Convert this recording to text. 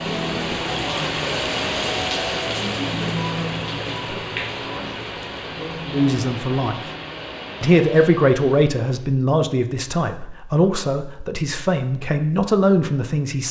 Whimsism for life. Here that every great orator has been largely of this type, and also that his fame came not alone from the things he